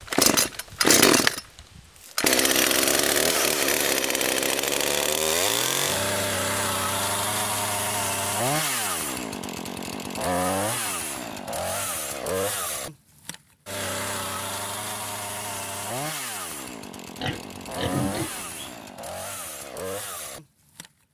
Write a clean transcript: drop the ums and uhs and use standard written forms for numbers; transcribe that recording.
(no speech)